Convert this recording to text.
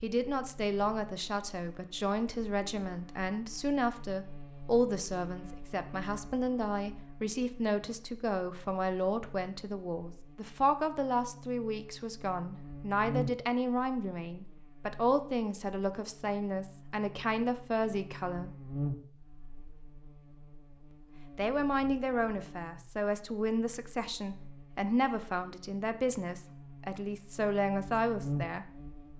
He did not stay long at the chateau, but joined his regiment, and soon after, all the servants, except my husband and I, received notice to go, for my lord went to the wars. The fog of the last 3 weeks was gone, neither did any rime remain, but all things had a look of sameness, and a kind of furzy colour. They were minding their own affairs, so as to win the succession, and never found it in their business, at least so long as I was there.